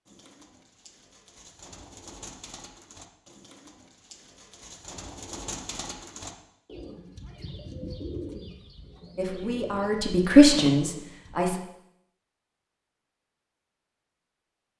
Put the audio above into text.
If we are to be Christians,